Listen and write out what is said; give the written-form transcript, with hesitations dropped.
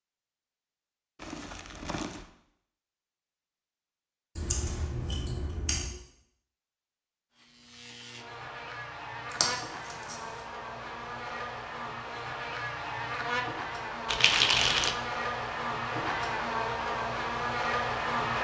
(no speech)